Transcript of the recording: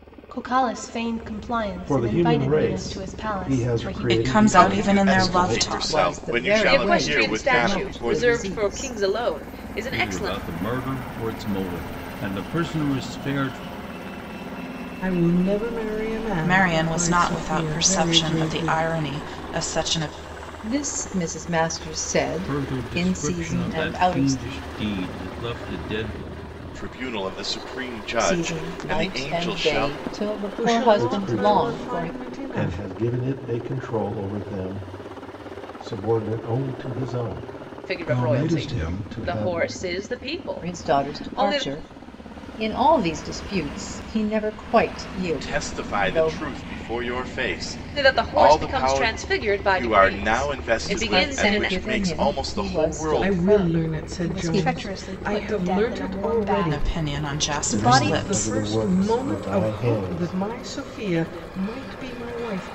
Kokalis feigned compliance and invited Minos to his palace. It comes out even in their love talk. The equestrian statue, reserved for kings alone, is an excellent... about the murder or its motive, and the person who is spared... I will never marry a man. Marion was not without perception of the irony of such an... This, Mrs. Masters said, in season and out of season. Deed that left the dead tribunal of the supreme judge, and the angels shout till the poor husband longed for it, and has given it a control over them, subordinate only to his own. Figure of royalty. The horses, the people. His daughter's departure. In all these disputes, he never quite yielded. Testify the truth before your face. That the horse becomes transfigured by degrees. You are now invested with, and which makes almost the whole world. I will learn it, said Jones. I have learned it already. An opinion on Jasper's lips. The first moment of hope that my Sophia might be my wife